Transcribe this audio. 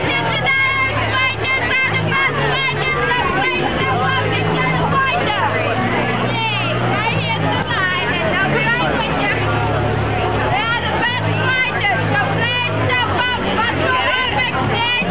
(no speech)